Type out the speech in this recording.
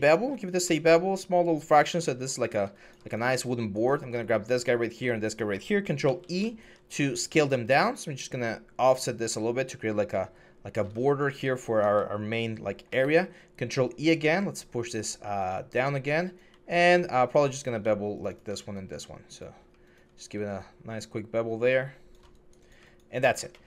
bevel. Give this a bevel, small little fraction. So this is like a nice wooden board. I'm gonna grab this guy right here and this guy right here. Control E to scale them down. So I'm just gonna offset this a little bit to create like a border here for our main like area. Control E again. Let's push this down again, and probably just gonna bevel like this one and this one. So just give it a nice quick bevel there, and that's it.